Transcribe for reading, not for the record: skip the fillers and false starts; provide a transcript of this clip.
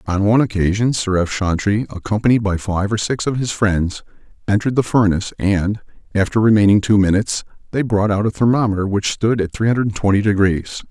On one occasion, Saref Chowdhury, accompanied by 5 or 6 of his friends, entered the furnace and, after remaining 2 minutes, they brought out a thermometer which stood at 320 degrees.